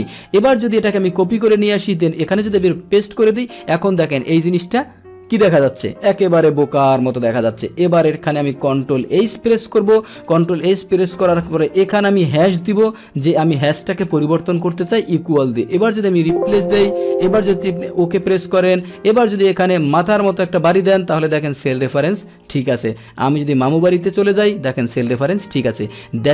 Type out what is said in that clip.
এবার যদি এটাকে আমি কপি করে নিয়ে আসি, দেন এখানে যদি পেস্ট করে দিই, এখন দেখেন এই জিনিসটা কি দেখা যাচ্ছে, একেবারে বোকার মতো দেখা যাচ্ছে। এবার এখানে আমি কন্ট্রোল এইচ প্রেস করব, কন্ট্রোল এইচ প্রেস করার পরে এখানে আমি হ্যাশ দিব, যে আমি হ্যাশটাকে পরিবর্তন করতে চাই ইকুয়াল দিয়ে। এবার যদি আমি রিপ্লেস দেই, এবার যদি ওকে প্রেস করেন, এবার যদি এখানে মাথার মতো একটা বাড়ি দেন, তাহলে দেখেন সেল রেফারেন্স ঠিক আছে। আমি যদি মামু বাড়িতে চলে যাই, দেখেন সেল রেফারেন্স ঠিক আছে।